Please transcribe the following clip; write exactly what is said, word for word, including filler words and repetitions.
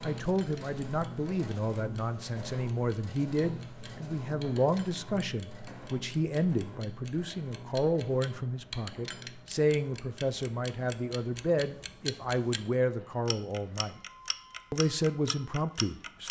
I told him I did not believe in all that nonsense any more than he did, and we had a long discussion, which he ended by producing a coral horn from his pocket, saying the Professor might have the other bed if I would wear the coral all night. All they said was impromptu, so